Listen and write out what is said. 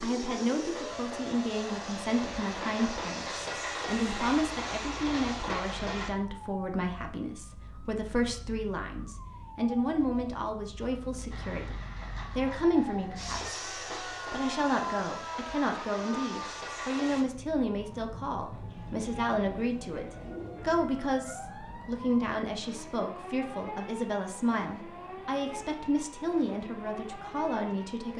I have had no difficulty in gaining the consent of my kind parents, and in promise that everything in my power shall be done to forward my happiness, were the first 3 lines, and in one moment all was joyful security. They are coming for me, perhaps. But I shall not go. I cannot go, indeed, for you know Miss Tilney may still call. Mrs. Allen agreed to it. Go because, looking down as she spoke, fearful of Isabella's smile, I expect Miss Tilney and her brother to call on me to take a